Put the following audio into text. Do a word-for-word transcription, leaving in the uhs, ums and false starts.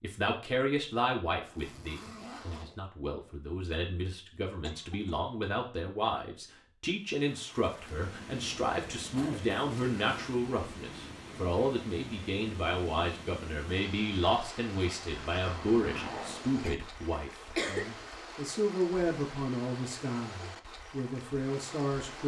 If thou carriest thy wife with thee, and it is not well for those that administer governments to be long without their wives. Teach and instruct her, and strive to smooth down her natural roughness. For all that may be gained by a wise governor may be lost and wasted by a boorish, stupid wife. The silver web upon all the sky, where the frail stars